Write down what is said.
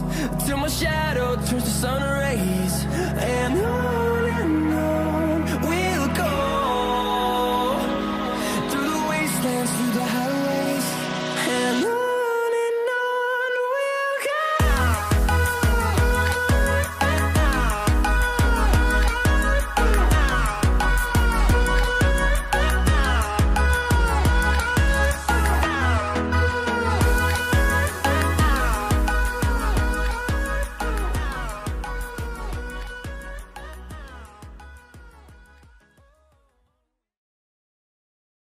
till my shadow turns to sun rays, and on we'll go, through the wastelands, through the highways, and on we'll go.